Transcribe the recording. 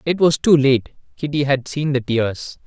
It was too late. Kitty had seen the tears.